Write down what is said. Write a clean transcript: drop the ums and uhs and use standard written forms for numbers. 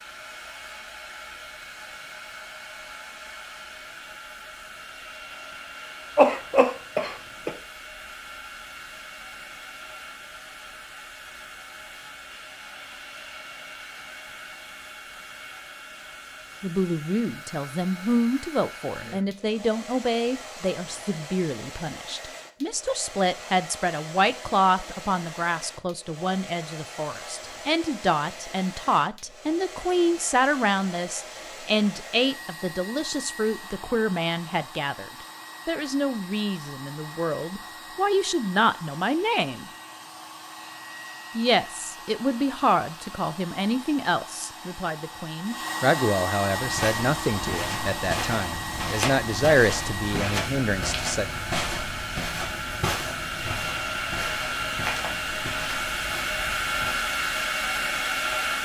The Boolaroo tells them whom to vote for, and if they don't obey, they are severely punished. Mr. Split had spread a white cloth upon the grass close to one edge of the forest, and Dot and Tot and the Queen sat around this and ate of the delicious fruit the queer man had gathered. There is no reason in the world why you should not know my name. Yes, it would be hard to call him anything else, replied the Queen. Raguel, however, said nothing to him at that time, as not desirous to be any hindrance to such.